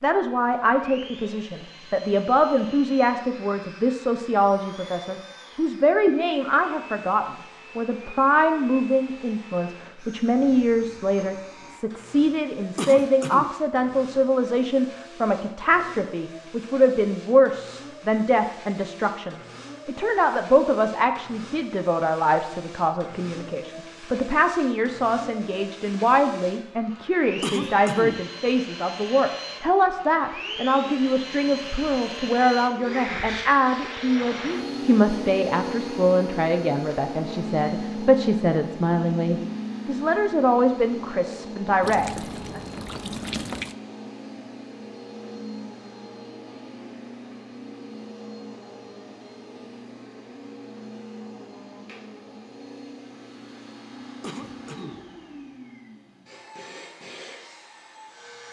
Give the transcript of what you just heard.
That is why I take the position that the above enthusiastic words of this sociology professor, whose very name I have forgotten, were the prime moving influence which many years later succeeded in saving Occidental civilization from a catastrophe which would have been worse than death and destruction. It turned out that both of us actually did devote our lives to the cause of communication, but the passing years saw us engaged in widely and curiously divergent phases of the work. Tell us that, and I'll give you a string of pearls to wear around your neck and add to your dreams. You must stay after school and try again, Rebecca, she said, but she said it smilingly. His letters had always been crisp and direct.